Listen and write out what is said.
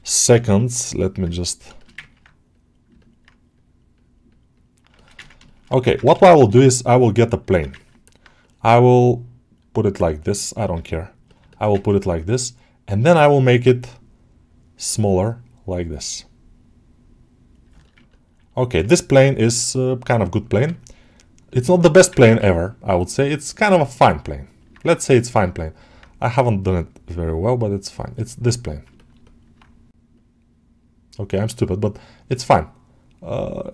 seconds. Let me just... Okay, what I will do is I will get a plane. I will put it like this. I don't care. I will put it like this. And then I will make it smaller like this. Okay, this plane is kind of good plane. It's not the best plane ever, I would say. It's kind of a fine plane. Let's say it's fine plane. I haven't done it very well, but it's fine. It's this plane. Okay, I'm stupid, but it's fine.